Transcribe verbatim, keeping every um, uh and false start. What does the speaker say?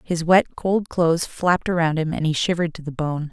His wet, cold clothes flapped around him, and he shivered to the bone.